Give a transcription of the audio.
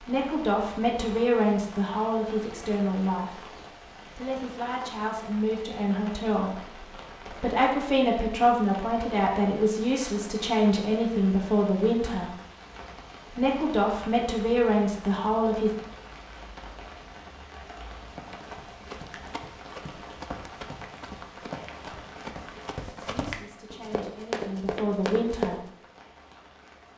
Nekhludoff meant to rearrange the whole of his external life, to let his large house and move to an hotel. But Agrafena Petrovna pointed out that it was useless to change anything before the winter. Nekhludoff meant to rearrange the whole of his... It's useless to change anything before the winter.